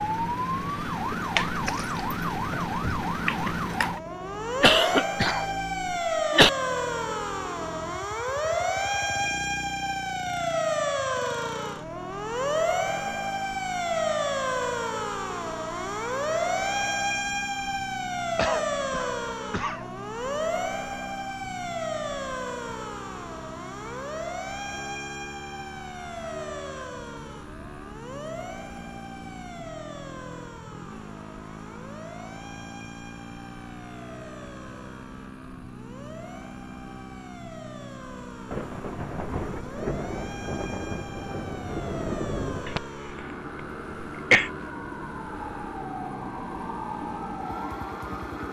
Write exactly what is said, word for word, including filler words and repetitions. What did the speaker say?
(no speech)